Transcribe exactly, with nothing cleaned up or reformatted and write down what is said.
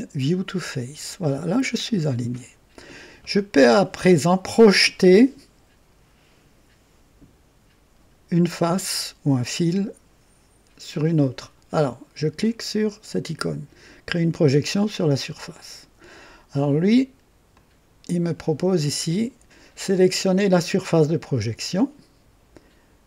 View to Face. Voilà, là je suis aligné. Je peux à présent projeter une face ou un fil sur une autre. Alors, je clique sur cette icône, créer une projection sur la surface. Alors lui, il me propose ici, sélectionner la surface de projection.